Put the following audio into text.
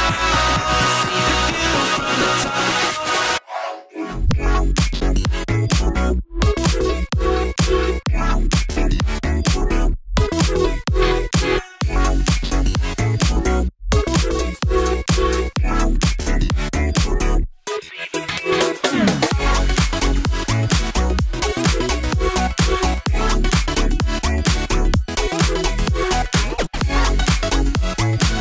(no speech)